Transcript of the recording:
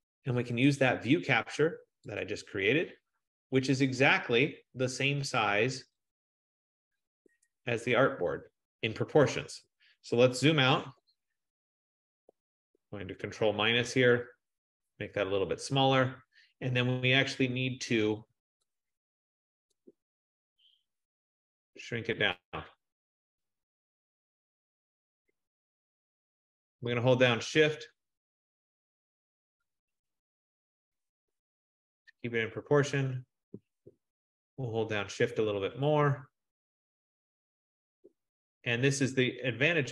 And we can use that view capture that I just created, which is exactly the same size as the artboard in proportions. So let's zoom out. I'm going to Control minus here, make that a little bit smaller. And then we actually need to shrink it down. We're going to hold down Shift, keep it in proportion. We'll hold down Shift a little bit more. And this is the advantage